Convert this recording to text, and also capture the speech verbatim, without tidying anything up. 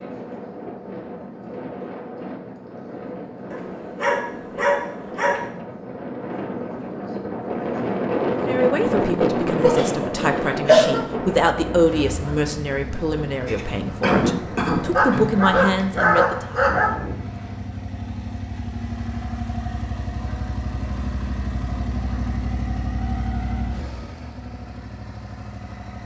There are ways for people to become possessed of a typewriting machine without the odious and mercenary preliminary of paying for it. I took the book in my hands and read the title.